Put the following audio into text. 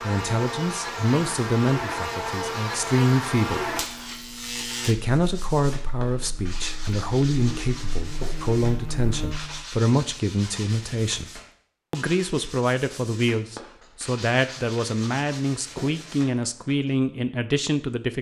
Their intelligence and most of their mental faculties are extremely feeble. They cannot acquire the power of speech and are wholly incapable of prolonged attention, but are much given to imitation. Grease was provided for the wheels, so that there was a maddening squeaking and a squealing in addition to the difficulty